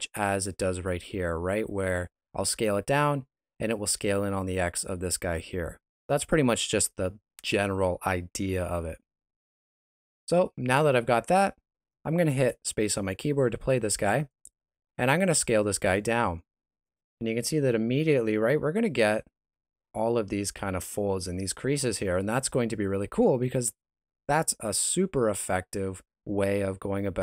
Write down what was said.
as it does right here, right? Where I'll scale it down and it will scale in on the X of this guy here. That's pretty much just the general idea of it. So now that I've got that, I'm going to hit space on my keyboard to play this guy, and I'm going to scale this guy down. And you can see that immediately, right, we're going to get all of these kind of folds and these creases here, and that's going to be really cool because that's a super effective way of going about